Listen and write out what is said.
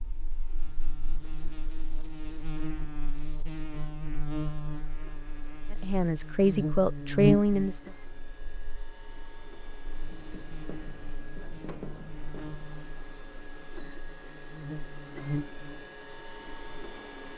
Hannah's crazy quilt trailing in the snow.